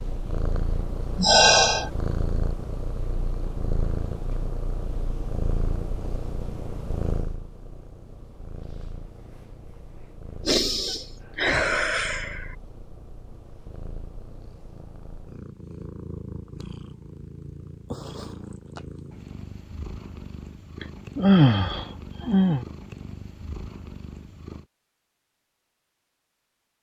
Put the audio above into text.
(no speech)